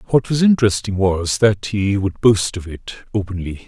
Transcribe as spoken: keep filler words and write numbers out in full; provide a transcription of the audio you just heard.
What was interesting was that he would boast of it openly.